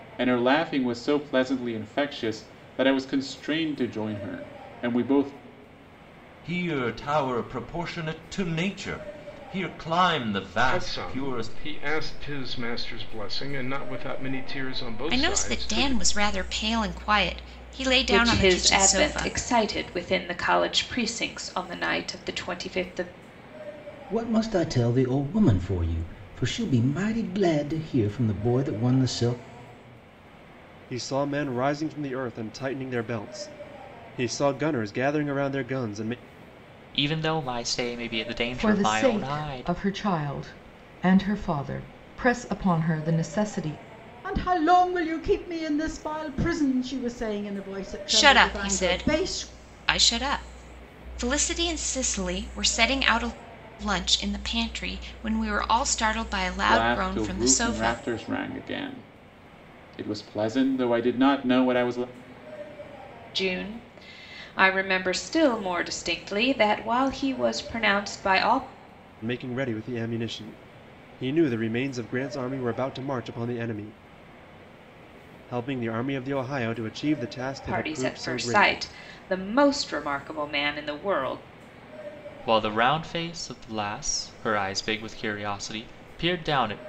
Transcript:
and her laughing was so pleasantly infectious that I was constrained to join her, and we both here tower proportionate to nature, here climb the vast purest. He asked his master's blessing, and not without many tears on both sides. I noticed that Dan was rather pale and quiet. He lay down on the kitchen sofa. His advent excited within the college precincts on the night of the 25th of... What must I tell the old woman for you? For she'll be mighty glad to hear from the boy that won the silk. He saw men rising from the earth and tightening their belts. He saw gunners gathering around their guns and... Even though my stay may be at the danger of my own hide. For the sake of her child and her father, press upon her the necessity. And how long will you keep me in this vile prison, she was saying in a voice that... Shut up, he said. I shut up. Felicity and Cicely were setting out a lunch in the pantry when we were all startled by a loud groan from the sofa. The rafters rang again. It was pleasant, though I did not know what I was... June. I remember still more distinctly that while he was pronounced by all... Making ready with the ammunition. He knew the remains of Grant's army were about to march upon the enemy, helping the Army of the Ohio to achieve the task that parties at first sight, the most remarkable man in the world. While the round face of the lass, her eyes big with curiosity, peered down at